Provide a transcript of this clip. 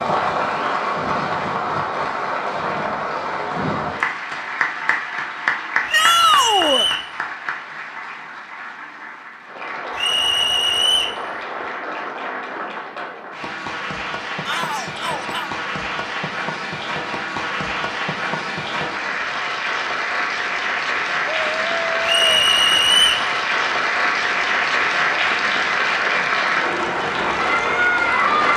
(no speech)